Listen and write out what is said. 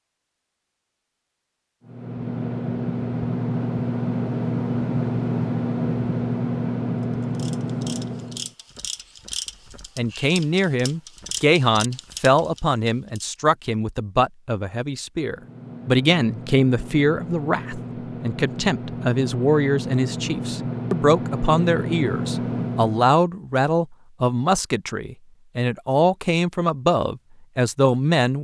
And came near him, Gihon fell upon him and struck him with the butt of a heavy spear. But again came the fear of the wrath, and contempt of his warriors and his chiefs. It broke upon their ears a loud rattle of musketry, and it all came from above, as though men